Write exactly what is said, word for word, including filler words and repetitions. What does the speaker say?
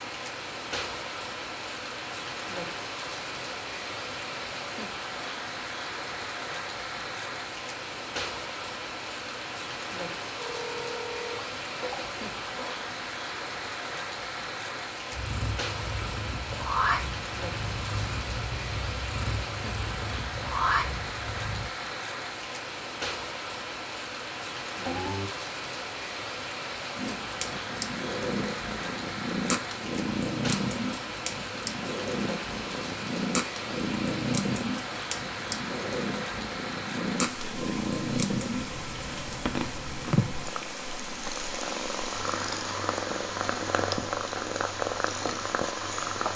(no speech)